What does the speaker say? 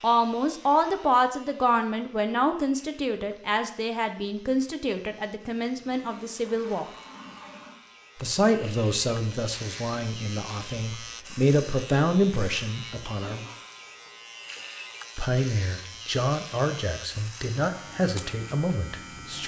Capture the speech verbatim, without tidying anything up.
Almost all the parts of the government were now constituted as they had been constituted at the commencement of the Civil War. The sight of those seven vessels lying in the offing made a profound impression upon our pioneer. John R. Jackson did not hesitate a moment.